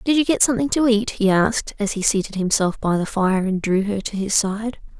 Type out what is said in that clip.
"Did you get something to eat?" he asked as he seated himself by the fire and drew her to his side.